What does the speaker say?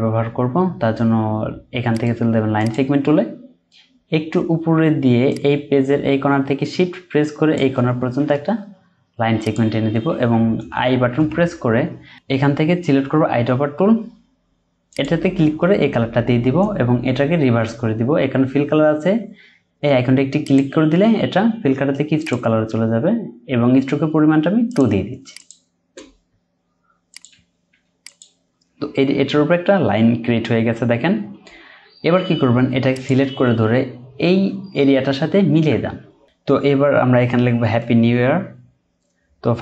ব্যবহার করব। তার জন্য এখান থেকে চলে যাবেন লাইন সেগমেন্ট টুলে, একটু উপরে দিয়ে এই পেজের এই কর্নার থেকে শিফট প্রেস করে এই কর্নার পর্যন্ত একটা লাইন সেগমেন্ট এনে দেব এবং আই বাটন প্রেস করে এখান থেকে সিলেক্ট করব আই ড্রপার টুল, এটাতে ক্লিক করে এই কালারটা দিয়ে দিব এবং এটাকে রিভার্স করে দিব। এখানে ফিল কালার আছে, এই আইকনটা একটি ক্লিক করে দিলে এটা ফিল কালার থেকে স্ট্রোক কালারে চলে যাবে এবং স্ট্রোকের পরিমাণটা আমি 2 দিয়ে দিচ্ছি। তো এটার উপরে একটা লাইন ক্রিয়েট হয়ে গেছে দেখেন। এবার কি করবেন, এটাকে সিলেক্ট করে ধরে এই এরিয়াটার সাথে মিলিয়ে দেন। তো এবার আমরা এখানে লিখব হ্যাপি নিউ ইয়ার।